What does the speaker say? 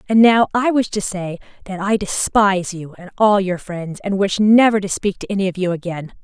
And now I wish to say that I despise you and all your friends and wish never to speak to any of you again.